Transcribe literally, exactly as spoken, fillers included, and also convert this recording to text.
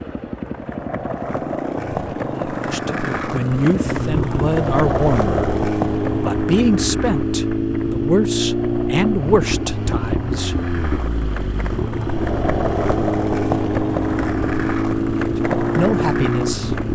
When youth and blood are warmer, but being spent the worse and worst times. No happiness